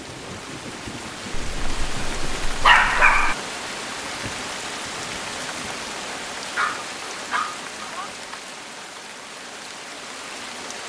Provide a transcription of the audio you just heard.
(no speech)